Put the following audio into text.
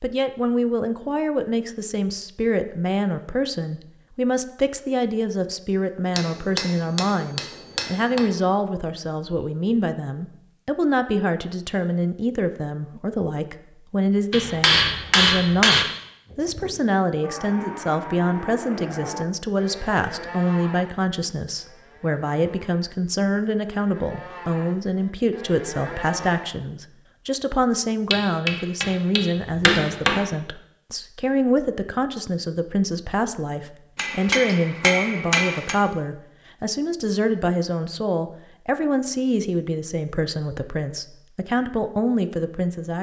But yet when we will inquire what makes the same spirit man or person, we must fix the ideas of spirit, man, or person in our mind, and having resolved with ourselves what we mean by them, it will not be hard to determine in either of them, or the like, when it is the same, and when not. This personality extends itself beyond present existence to what is past only by consciousness, whereby it becomes concerned and accountable, owns and imputes to itself past actions, just upon the same ground and for the same reason as it does the present. Carrying with it the consciousness of the prince's past life, enter and inform the body of a cobbler, as soon as deserted by his own soul, everyone sees he would be the same person with the prince, accountable only for the prince's actions.